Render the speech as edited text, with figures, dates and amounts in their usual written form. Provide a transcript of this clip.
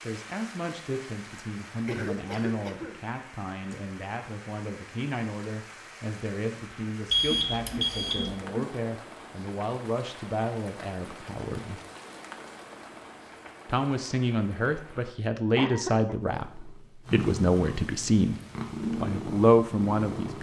There's as much difference between depending on an animal of the cat kind and that of one of the canine order as there is between the skilled tactics of German warfare and the wild rush to battle of Arab cavalry. Tom was singing on the hearth, but he had laid aside the wrap. It was nowhere to be seen. By a glow from one of these